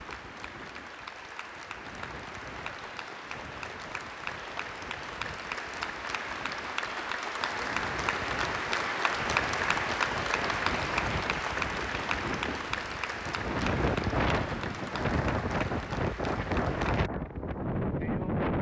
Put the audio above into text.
(no speech)